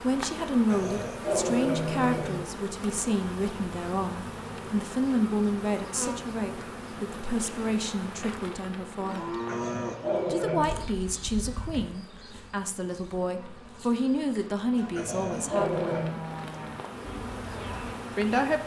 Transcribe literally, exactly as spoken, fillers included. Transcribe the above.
When she had unrolled it, strange characters were to be seen written thereon, and the Finland woman read at such a rate that the perspiration trickled down her forehead. "Do the white bees choose a queen?" asked the little boy, for he knew that the honeybees always have one. Brynda,